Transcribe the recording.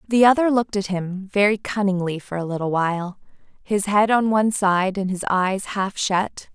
The other looked at him very cunningly for a little while, his head on one side and his eyes half shut.